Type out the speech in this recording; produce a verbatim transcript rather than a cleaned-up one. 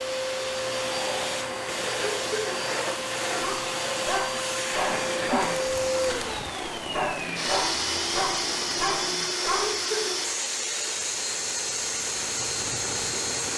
(no speech)